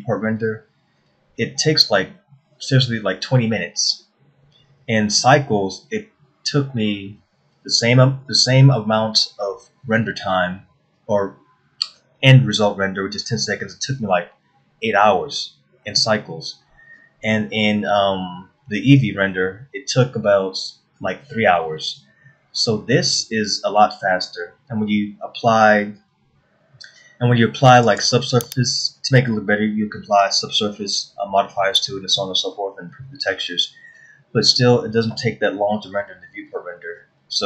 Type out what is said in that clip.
for render, it takes like seriously like 20 minutes. In Cycles, it took me the same amount of render time, or end result render, which is 10 seconds. It took me like 8 hours in Cycles, and in the Eevee render, it took about like 3 hours. So this is a lot faster. And when you apply like subsurface to make it look better, you can apply subsurface modifiers to it and so on and so forth and improve the textures. But still, it doesn't take that long to render in the viewport render.